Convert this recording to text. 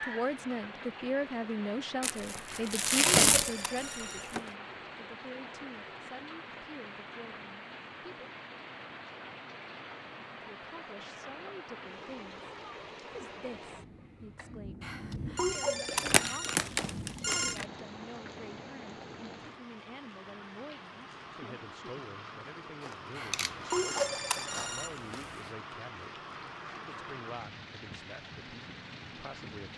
Towards night, the fear of having no shelter made the two friends so dreadfully dismayed that the fairy too suddenly appeared before them. People to accomplish so many different things. What is this? He exclaimed. Surely I've done no great harm in taking an animal that annoyed me. It had been stolen, but everything in the room was destroyed. A small and unique mosaic cabinet, its spring lock had been smashed to pieces, possibly a